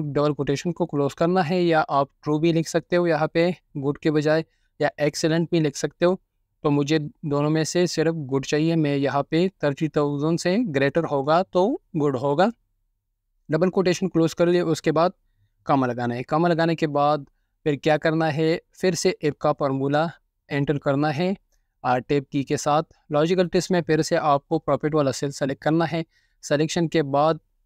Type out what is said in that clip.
Double quotation को close करना है, या आप ट्रू भी लिख सकते हो यहाँ पे गुड के बजाय, या एक्सेलेंट भी लिख सकते हो। तो मुझे दोनों में से सिर्फ गुड चाहिए। मैं यहाँ पे 30,000 से ग्रेटर होगा तो गुड होगा। डबल कोटेशन क्लोज कर लिए, उसके बाद कॉमा लगाना है। कॉमा लगाने के बाद फिर क्या करना है, फिर से इफ का फार्मूला एंटर करना है टैब की के साथ। लॉजिकल टेस्ट में फिर से आपको प्रॉफिट वाला सेल सेलेक्ट करना है। सिलेक्शन के बाद